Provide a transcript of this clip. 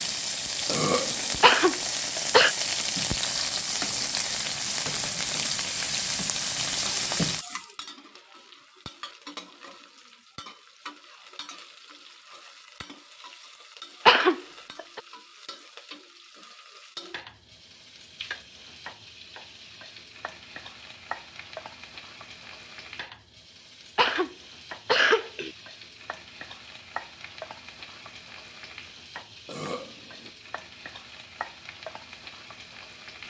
(no speech)